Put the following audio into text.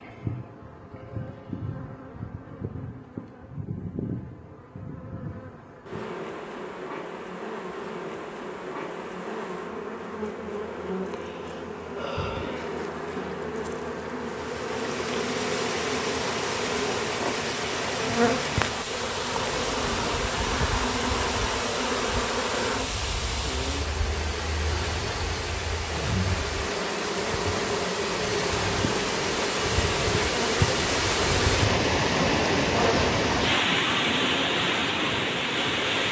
(no speech)